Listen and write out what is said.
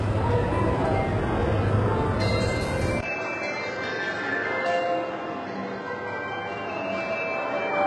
(no speech)